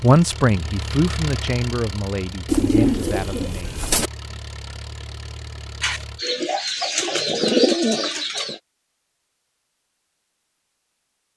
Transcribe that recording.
One spring he flew from the chamber of Milady and entered that of the maid.